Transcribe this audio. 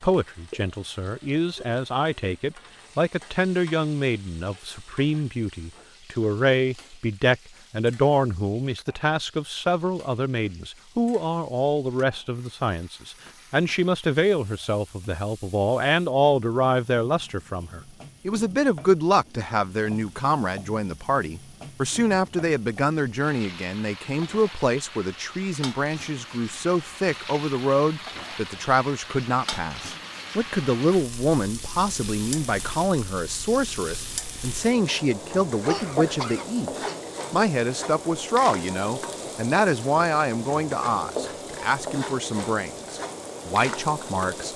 Poetry, gentle sir, is, as I take it, like a tender young maiden of supreme beauty, to array, bedeck, and adorn whom is the task of several other maidens, who are all the rest of the sciences, and she must avail herself of the help of all, and all derive their lustre from her. It was a bit of good luck to have their new comrade join the party, for soon after they had begun their journey again, they came to a place where the trees and branches grew so thick over the road that the travelers could not pass. What could the little woman possibly mean by calling her a sorceress and saying she had killed the Wicked Witch of the East? My head is stuffed with straw, you know, and that is why I am going to Oz, to ask him for some brains. White chalk marks